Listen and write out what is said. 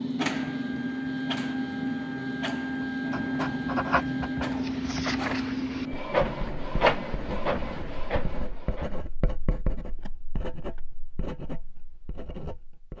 (no speech)